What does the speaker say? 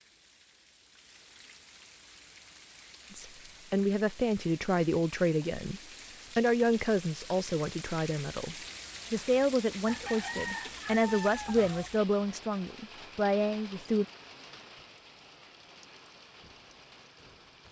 And we have a fancy to try the old trade again. And our young cousins also want to try their mettle. The sail was at once hoisted, and as the west wind was still blowing strongly, Blayais was soon